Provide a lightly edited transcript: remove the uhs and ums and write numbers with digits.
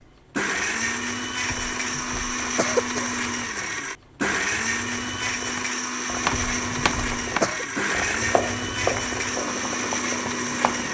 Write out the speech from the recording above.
(no speech)